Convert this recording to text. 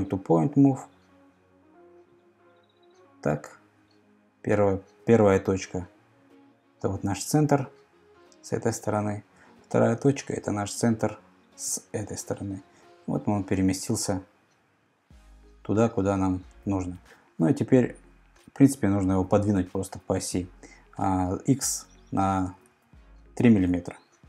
point move. Так, первая точка — это вот наш центр с этой стороны. Вторая точка — это наш центр с этой стороны. Вот он переместился туда, куда нам нужно. Ну и теперь, в принципе, нужно его подвинуть просто по оси X на 3 мм.